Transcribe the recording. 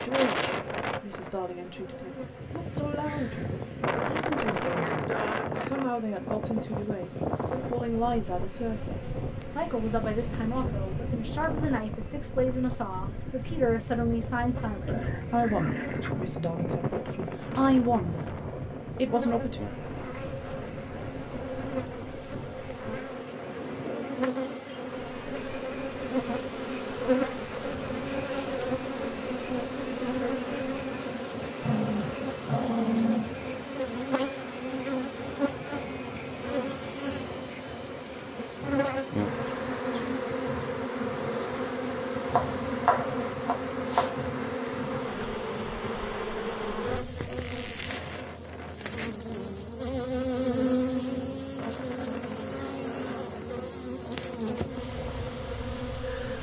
George, Mrs. Darling entreated him, not so loud. The servants will hear, and somehow they had got into the way of calling Liza the servants. Michael was up by this time also, looking as sharp as a knife, as 6 blades in a saw, but Peter suddenly signed silence. I wonder, Mr. Darling said thoughtfully, I wonder. It was an opportunity.